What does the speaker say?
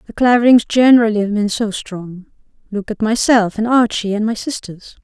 The Claverings generally have been so strong. Look at myself and Archie and my sisters.